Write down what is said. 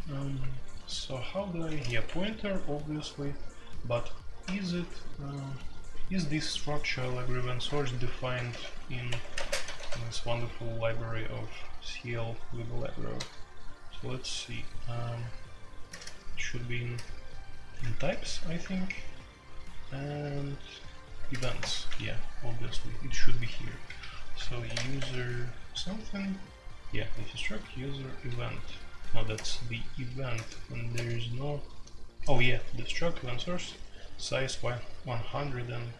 So how do I... yeah, pointer, obviously, but is it... is this structure Lagrangian source defined in this wonderful library of CL with Allegro? So let's see. It should be in types, I think, and events. Yeah, obviously it should be here. So user something. Yeah, if you struct user event. No, that's the event, and there is no... oh yeah, the struct event source size 100 and